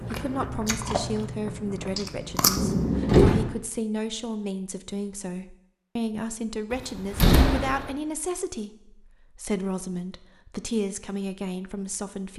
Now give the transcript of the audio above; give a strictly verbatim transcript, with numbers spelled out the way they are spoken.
He could not promise to shield her from the dreaded wretchedness, for he could see no sure means of doing so. "Bringing us into wretchedness without any necessity," said Rosamond, the tears coming again from a softened